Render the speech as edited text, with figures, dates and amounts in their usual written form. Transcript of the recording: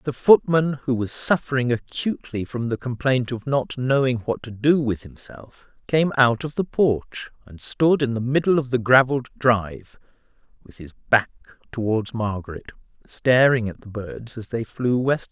The footman, who was suffering acutely from the complaint of not knowing what to do with himself, came out of the porch and stood in the middle of the gravelled drive, with his back towards Margaret, staring at the birds as they flew westwards.